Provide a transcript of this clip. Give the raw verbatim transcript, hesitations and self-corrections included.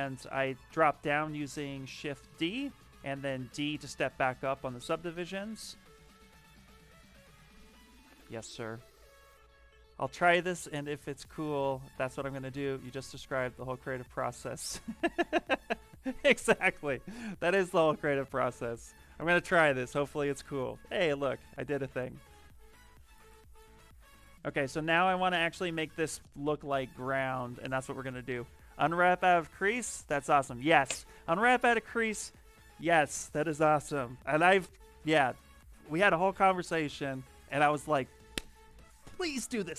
And I drop down using Shift D, and then D to step back up on the subdivisions. Yes, sir. I'll try this, and if it's cool, that's what I'm going to do. You just described the whole creative process. Exactly. That is the whole creative process. I'm going to try this. Hopefully it's cool. Hey, look, I did a thing. Okay, so now I want to actually make this look like ground, and that's what we're going to do. Unwrap out of crease. That's awesome. Yes. Unwrap out of crease. Yes, that is awesome. And I've, yeah, we had a whole conversation, and I was like, please do this.